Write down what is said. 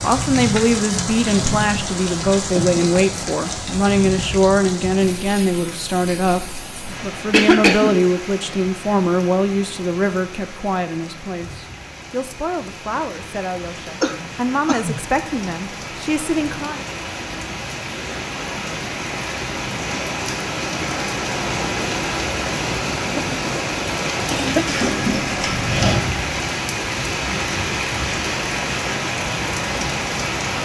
Often they believe this beat and flash to be the boat they lay in wait for. Running it ashore, and again they would have started up, but for the immobility with which the informer, well used to the river, kept quiet in his place. "You'll spoil the flowers," said Alyosha, "and Mama is expecting them. She is sitting crying."